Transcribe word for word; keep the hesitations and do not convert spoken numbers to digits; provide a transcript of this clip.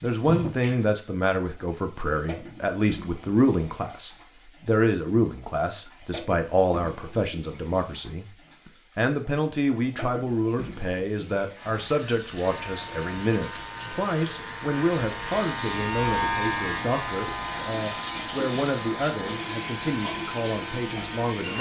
There's one thing that's the matter with Gopher Prairie, at least with the ruling class. There is a ruling class, despite all our professions of democracy. And the penalty we tribal rulers pay is that our subjects watch us every minute. Twice, when Will has positively known of a case where a doctor, uh, where one of the others has continued to call on patients longer than